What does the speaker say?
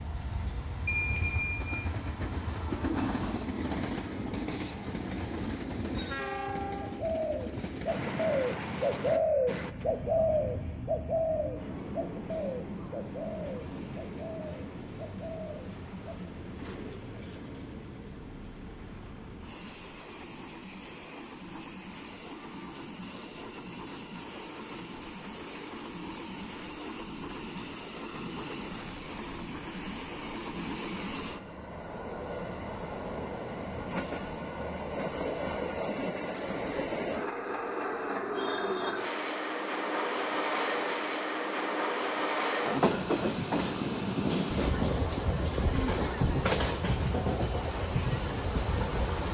(no speech)